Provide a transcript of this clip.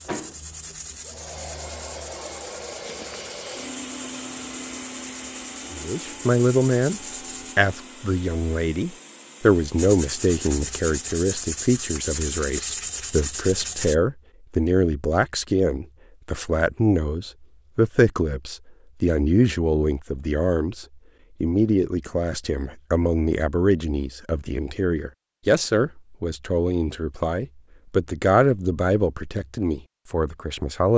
My little man?" asked the young lady. There was no mistaking the characteristic features of his race: the crisped hair, the nearly black skin, the flattened nose, the thick lips, the unusual length of the arms, immediately classed him among the aborigines of the interior. "Yes, sir," was Toline's reply. "But the God of the Bible protected me for the Christmas holiday."